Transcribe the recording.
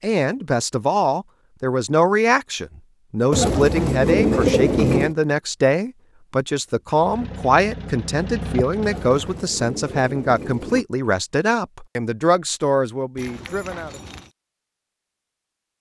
And, best of all, there was no reaction. No splitting headache or shaky hand the next day, but just the calm, quiet, contented feeling that goes with the sense of having got completely rested up. And the drugstores will be driven out of...